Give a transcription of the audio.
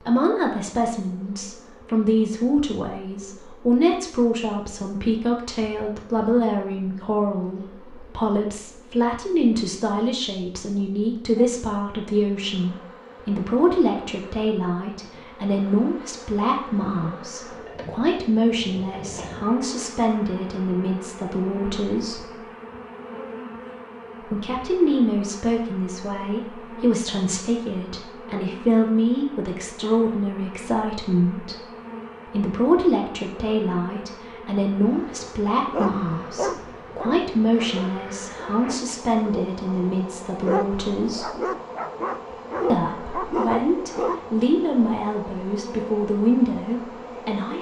Among other specimens from these waterways were nets brought up some peacock-tailed Labellarian coral, polyps flattened into stylish shapes and unique to this part of the ocean. In the broad electric daylight, an enormous black mass, quite motionless, hung suspended in the midst of the waters. When Captain Nemo spoke in this way, he was transfigured, and he filled me with extraordinary excitement. In the broad electric daylight, an enormous black mass, quite motionless, hung suspended in the midst of the waters. And up went, leaned on my elbows before the window, and I